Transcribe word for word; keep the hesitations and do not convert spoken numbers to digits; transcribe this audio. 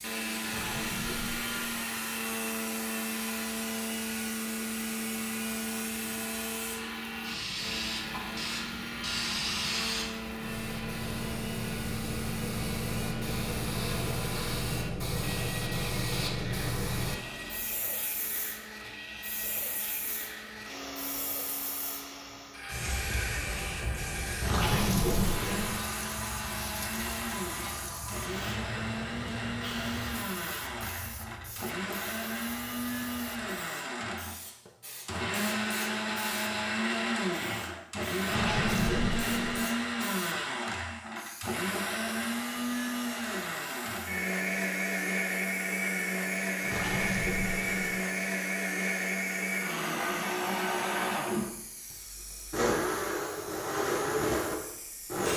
(no speech)